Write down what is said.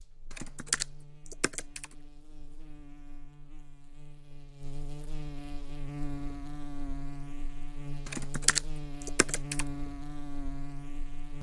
(no speech)